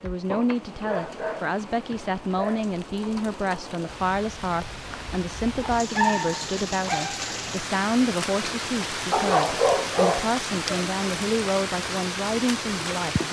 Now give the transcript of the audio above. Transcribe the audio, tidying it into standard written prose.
There was no need to tell it, for as Becky sat moaning and beating her breast on the fireless hearth, and the sympathising neighbours stood about her, the sound of a horse's hoofs was heard, and the parson came down the hilly road like one riding for his life.